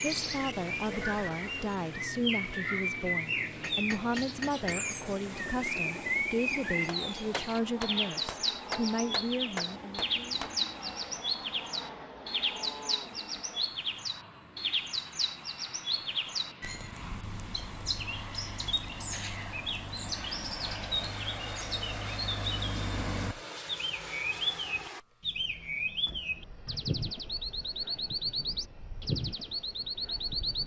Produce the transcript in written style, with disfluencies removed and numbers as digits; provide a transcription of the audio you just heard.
His father Abdallah died soon after he was born, and Muhammad's mother, according to custom, gave the baby into the charge of a nurse, who might rear him in the free.